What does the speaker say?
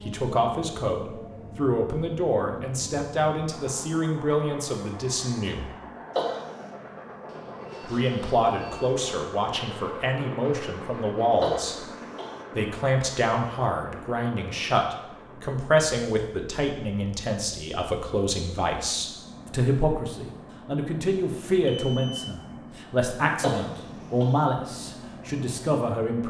He took off his coat, threw open the door, and stepped out into the searing brilliance of the distant noon. Brienne plodded closer, watching for any motion from the walls. They clamped down hard, grinding shut, compressing with the tightening intensity of a closing vice. To hypocrisy and a continual fear torments her, lest accident or malice should discover her imprudence.